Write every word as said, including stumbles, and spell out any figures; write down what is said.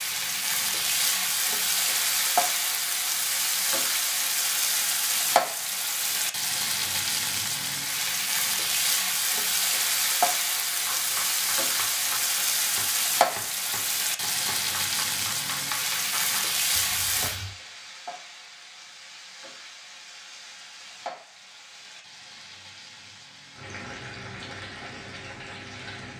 (no speech)